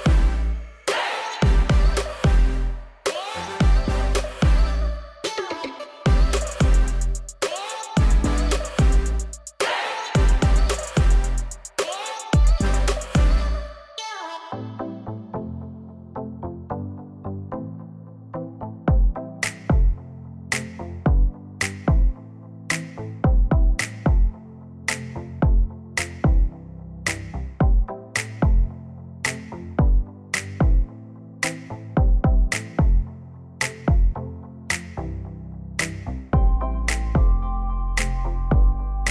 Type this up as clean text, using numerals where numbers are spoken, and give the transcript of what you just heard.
(no speech)